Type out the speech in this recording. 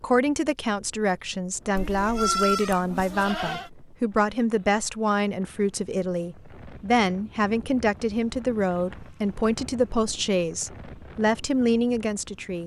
According to the Count's directions, Danglars was waited on by Vampa, who brought him the best wine and fruits of Italy. Then, having conducted him to the road and pointed to the post-chaise, left him leaning against a tree.